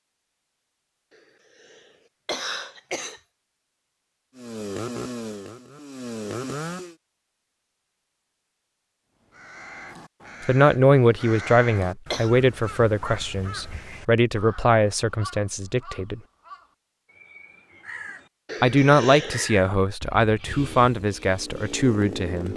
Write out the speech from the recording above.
But not knowing what he was driving at, I waited for further questions, ready to reply as circumstances dictated. I do not like to see a host either too fond of his guest or too rude to him.